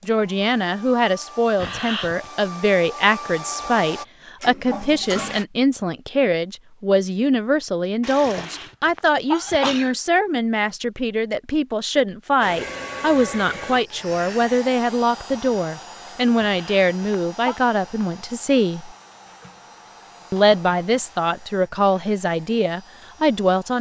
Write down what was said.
Georgiana, who had a spoiled temper, a very acrid spite, a capricious and insolent carriage, was universally indulged. "I thought you said in your sermon, Master Peter, that people shouldn't fight." I was not quite sure whether they had locked the door, and when I dared move, I got up and went to see. Led by this thought to recall his idea, I dwelt on